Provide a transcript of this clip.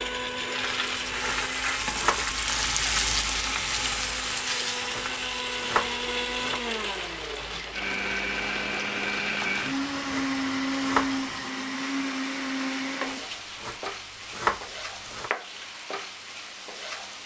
(no speech)